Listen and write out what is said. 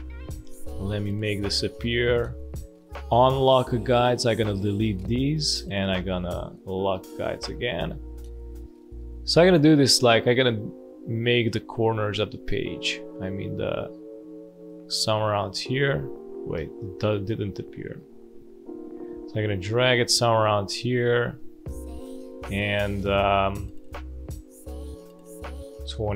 Let me make this appear. Unlock guides, I'm gonna delete these and I'm gonna lock guides again. So I'm gonna do this like, I'm gonna make the corners of the page. I mean somewhere around here. Wait, it didn't appear. So I'm gonna drag it somewhere around here and 20